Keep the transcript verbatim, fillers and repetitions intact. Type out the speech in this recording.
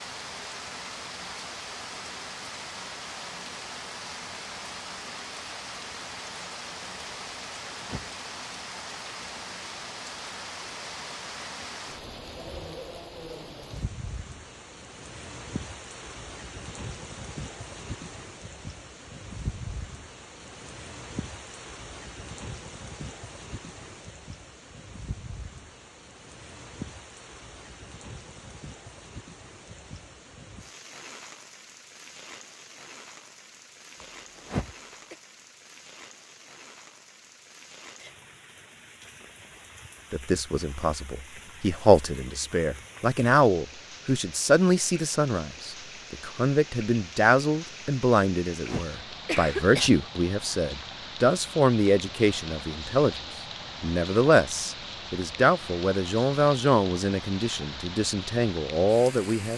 That this was impossible, he halted in despair. Like an owl who should suddenly see the sunrise, the convict had been dazzled and blinded, as it were, by virtue, we have said, does form the education of the intelligence. Nevertheless, it is doubtful whether Jean Valjean was in a condition to disentangle all that we have